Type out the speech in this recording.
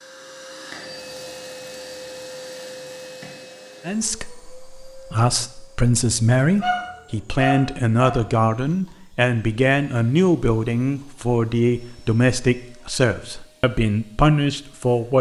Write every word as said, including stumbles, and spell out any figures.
Svensk, asked Princess Mary. He planned another garden and began a new building for the domestic serfs, who had been punished for what